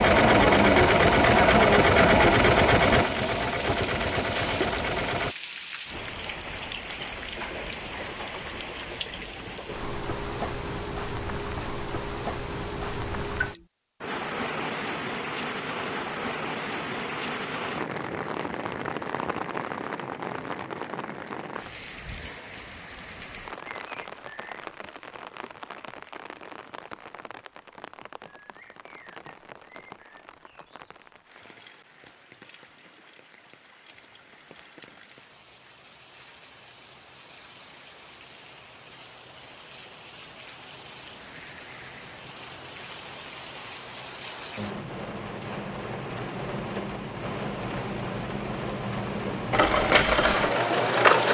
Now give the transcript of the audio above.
(no speech)